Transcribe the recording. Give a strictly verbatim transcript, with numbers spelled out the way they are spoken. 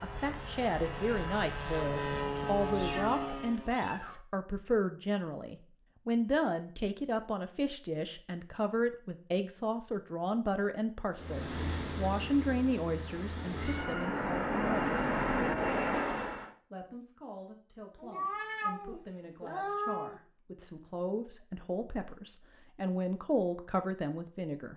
A fat shad is very nice boiled, although rock and bass are preferred generally. When done, take it up on a fish dish and cover it with egg sauce or drawn butter and parsley. Wash and drain the oysters and put them in salt and water. Let them scald till plump and put them in a glass jar with some cloves and whole peppers, and when cold, cover them with vinegar.